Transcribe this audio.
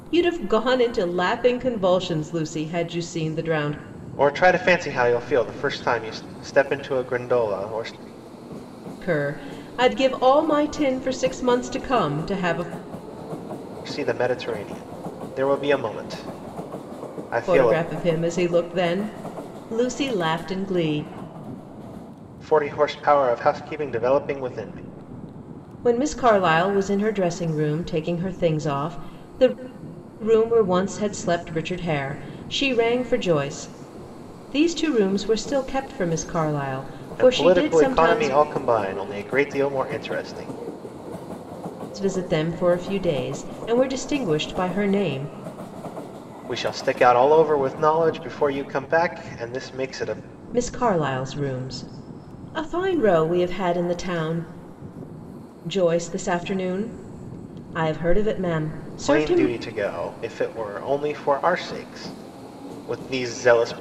You'd have gone into laughing convulsions, Lucy, had you seen the drowned. Or try to fancy how you'll feel the first time you step into a gondola, or... Kerr, I'd give all my tin for 6 months to come to have a... See the Mediterranean. There will be a moment. I feel photograph of him as he looked then. Lucy laughed in glee. 40 horsepower of housekeeping developing within me. When Miss Carlyle was in her dressing room taking her things off, the room where once had slept Richard Hare, she rang for Joyce. These 2 rooms were still kept for Miss Carlyle, for she did sometimes... economy all combined, only a great deal more interesting. Visit them for a few days, and were distinguished by her name. We shall stick out all over with knowledge before you come back, and this makes it a... Miss Carlyle's rooms. A fine row we have had in the town, Joyce, this afternoon. I have heard of it, ma'am. Plain duty to go, if it were only for our sakes. With these zealous